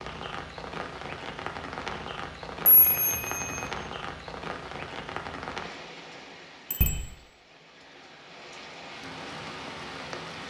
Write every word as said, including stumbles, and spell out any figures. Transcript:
(no speech)